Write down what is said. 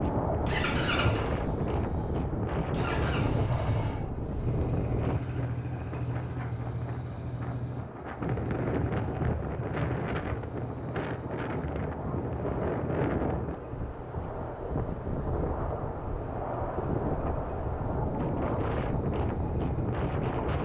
(no speech)